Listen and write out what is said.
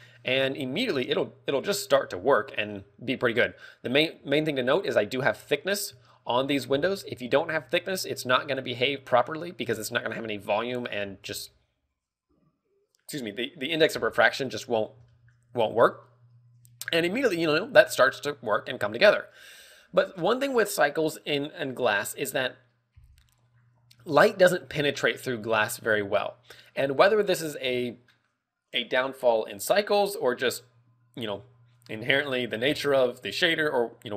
and immediately it'll just start to work and be pretty good. The main thing to note is I do have thickness on these windows. If you don't have thickness, it's not going to behave properly because it's not going to have any volume, and just, excuse me, the index of refraction just won't work. And immediately, that starts to work and come together. But one thing with cycles in glass is that light doesn't penetrate through glass very well. And whether this is a downfall in cycles or just, inherently the nature of the shader, or,